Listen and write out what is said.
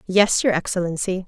Yes, Your Excellency.